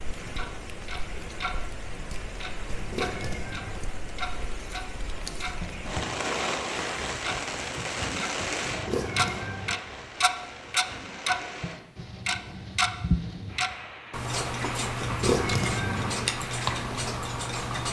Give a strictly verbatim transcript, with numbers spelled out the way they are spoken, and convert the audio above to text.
(no speech)